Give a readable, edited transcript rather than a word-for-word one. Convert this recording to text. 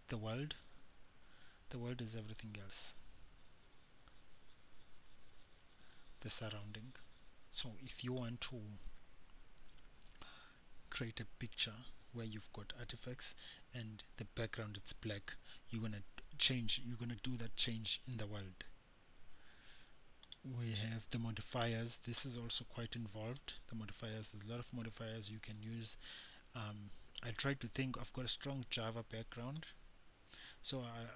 the world. The world is everything else, the surrounding. So if you want to create a picture where you've got artifacts and the background it's black, you're gonna do that change in the world. We have the modifiers. This is also quite involved. The modifiers, there's a lot of modifiers you can use. I tried to think, I've got a strong Java background, so